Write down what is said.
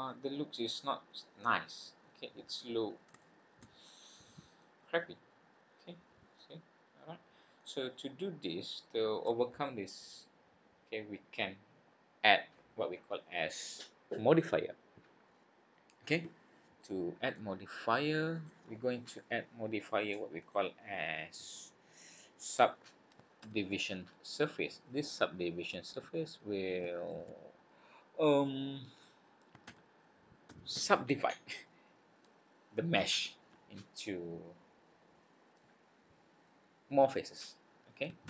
the looks is not nice. Okay, it's low, crappy. Okay, see, alright. So to do this, to overcome this, okay, we can add what we call as modifier. Okay, to add modifier, we're going to add modifier what we call as subdivision surface. This subdivision surface will subdivide the mesh into more faces. Okay,